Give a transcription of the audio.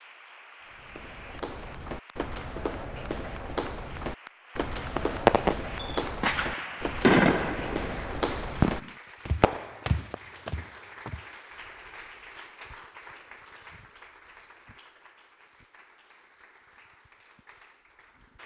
(no speech)